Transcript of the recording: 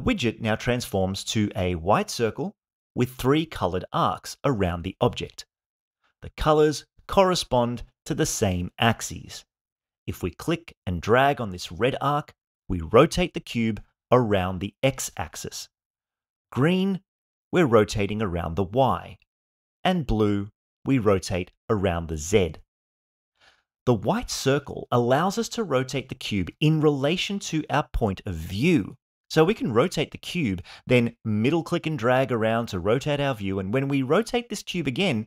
widget now transforms to a white circle with 3 colored arcs around the object. The colors correspond to the same axes. If we click and drag on this red arc, we rotate the cube around the x-axis. Green, we're rotating around the y. And blue, we rotate around the z. The white circle allows us to rotate the cube in relation to our point of view. So we can rotate the cube, then middle click and drag around to rotate our view, and when we rotate this cube again,